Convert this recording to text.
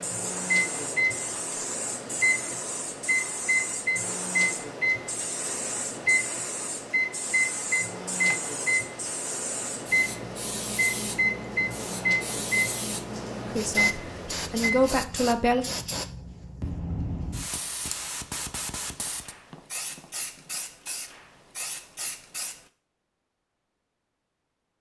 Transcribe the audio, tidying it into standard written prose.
Crease off and go back to lapel.